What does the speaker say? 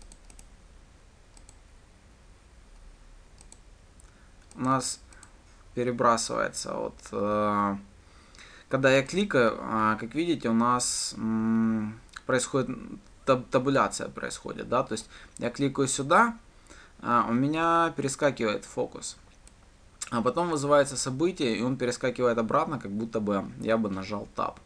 у нас перебрасывается. Вот, когда я кликаю, как видите, у нас происходит табуляция происходит, да, то есть я кликаю сюда, у меня перескакивает фокус, а потом вызывается событие, и он перескакивает обратно, как будто бы я бы нажал Tab.